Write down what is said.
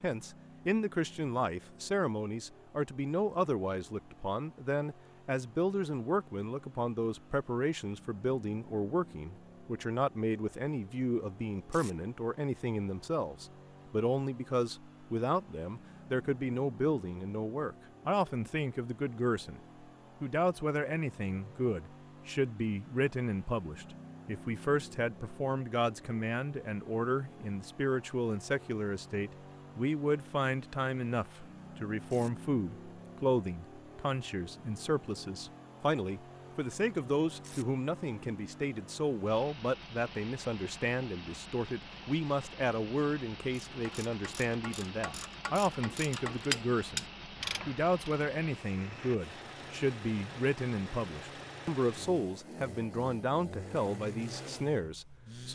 Hence, in the Christian life, ceremonies are to be no otherwise looked upon than as builders and workmen look upon those preparations for building or working, which are not made with any view of being permanent or anything in themselves, but only because without them there could be no building and no work. I often think of the good Gerson, who doubts whether anything good should be written and published. If we first had performed God's command and order in the spiritual and secular estate, we would find time enough to reform food, clothing, tonsures, and surplices. Finally, for the sake of those to whom nothing can be stated so well but that they misunderstand and distort it, we must add a word in case they can understand even that. I often think of the good Gerson, who doubts whether anything good should be written and published. A number of souls have been drawn down to hell by these snares.